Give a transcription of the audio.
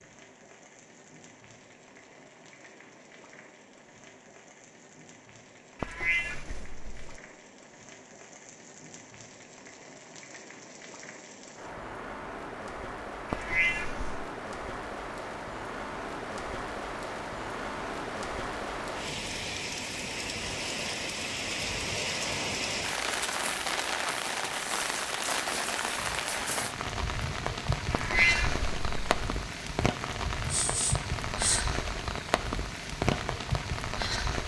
(no speech)